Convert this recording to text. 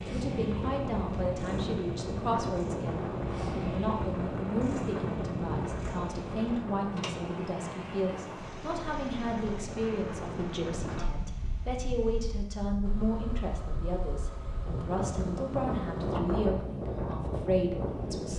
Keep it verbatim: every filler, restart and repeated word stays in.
It had been quite dark by the time she reached the crossroads again. It had not been that the moon thick enough to rise had cast a faint whiteness over the dusky fields. Not having had the experience of the gipsy tent, Betty awaited her turn with more interest than the others, and thrust her little brown hand through the opening, half afraid what was